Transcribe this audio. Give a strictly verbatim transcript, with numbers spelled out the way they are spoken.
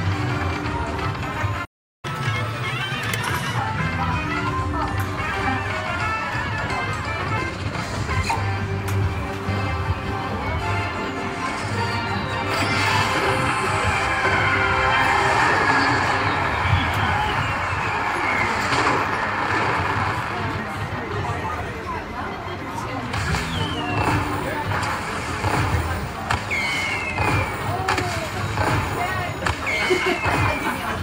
(no speech)